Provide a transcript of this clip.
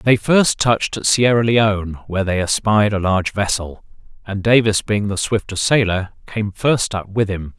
They first touched at Sierra Leone, where they espied a large vessel, and Davis, being the swifter sailor, came first up with him.